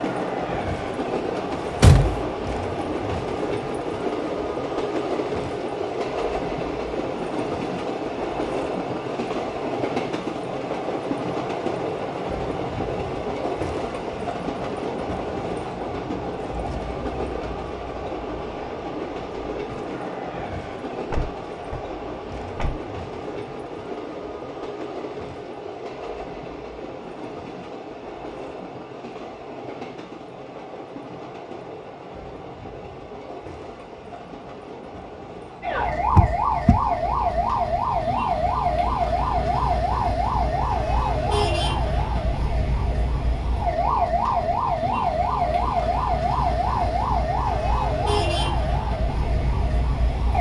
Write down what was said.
(no speech)